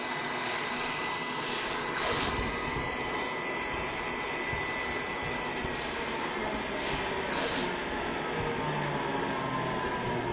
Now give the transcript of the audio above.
(no speech)